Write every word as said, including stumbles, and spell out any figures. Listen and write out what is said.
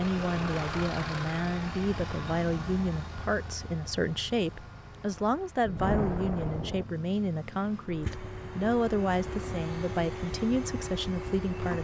anyone the idea of a man be but the vital union of parts in a certain shape, as long as that vital union and shape remain in a concrete, no otherwise the same but by a continued succession of fleeting particles.